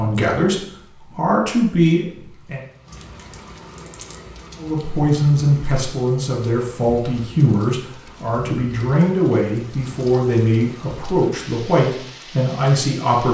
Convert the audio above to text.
gathers are to be all the poisons and pestilence of their faulty humors are to be drained away before they may approach the white and icy opportunity